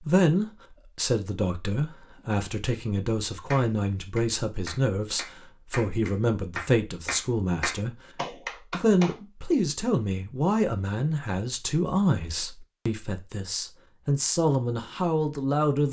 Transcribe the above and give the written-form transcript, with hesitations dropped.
"Then," said the doctor, after taking a dose of quinine to brace up his nerves, for he remembered the fate of the schoolmaster, "then please tell me why a man has 2 eyes." He fed this, and Solomon howled louder